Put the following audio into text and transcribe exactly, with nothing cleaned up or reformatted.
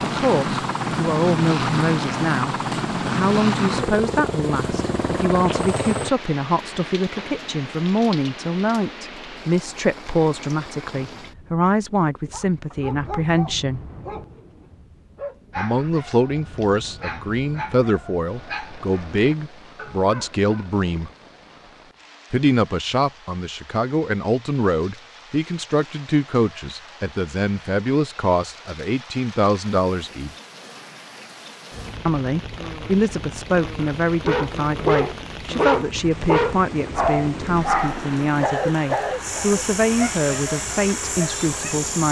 Of course, you are all milk and roses now, but how long do you suppose that will last if you are to be cooped up in a hot stuffy little kitchen from morning till night? Miss Tripp paused dramatically, her eyes wide with sympathy and apprehension. Among the floating forests of green featherfoil go big, broad-scaled bream. Fitting up a shop on the Chicago and Alton Road, he constructed two coaches at the then fabulous cost of eighteen thousand dollars each. Family, Elizabeth spoke in a very dignified way. She felt that she appeared quite the experienced housekeeper in the eyes of the maid, who were surveying her with a faint, inscrutable smile.